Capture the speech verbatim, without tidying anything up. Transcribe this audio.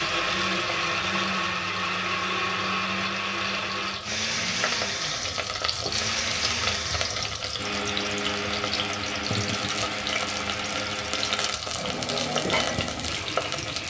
(no speech)